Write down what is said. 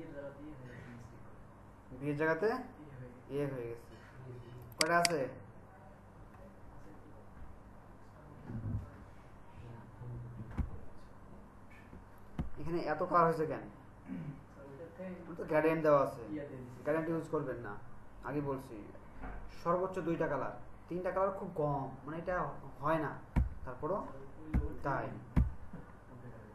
B এর জায়গাতে এ হয়ে গেছে। কয়টা আছে? এখানে এত কার হয়েছে কেন? গ্রেডিয়েন্ট দেওয়া আছে, গ্রেডিয়েন্ট ইউজ করবেন না। আগে বলছি সর্বোচ্চ 2টা কালার, 3টা কালার খুব কম, মানে এটা হয় না, তারপরও তাই